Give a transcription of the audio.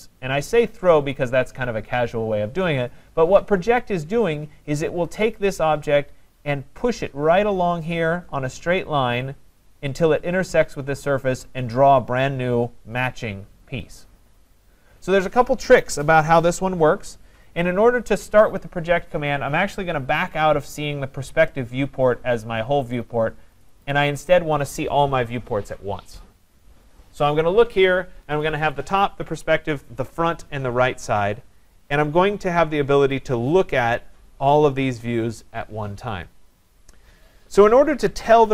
And I say throw because that's kind of a casual way of doing it. But what project is doing is it will take this object and push it right along here on a straight line until it intersects with this surface and draw a brand new matching piece. So there's a couple tricks about how this one works. And in order to start with the project command, I'm actually going to back out of seeing the perspective viewport as my whole viewport. And I instead want to see all my viewports at once. So I'm going to look here, and I'm going to have the top, the perspective, the front, and the right side. And I'm going to have the ability to look at all of these views at one time. So in order to tell the